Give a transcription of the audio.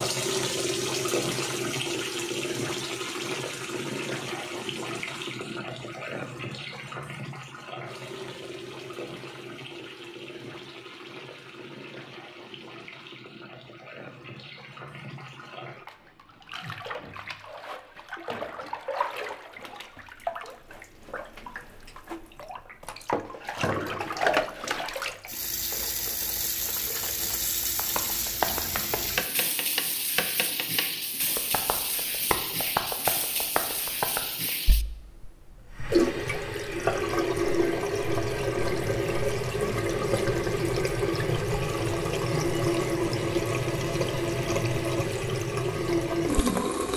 (no speech)